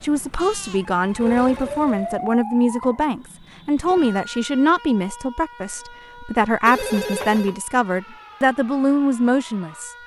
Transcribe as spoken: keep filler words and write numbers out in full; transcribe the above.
She was supposed to be gone to an early performance at one of the musical banks, and told me that she should not be missed till breakfast, but that her absence must then be discovered, that the balloon was motionless,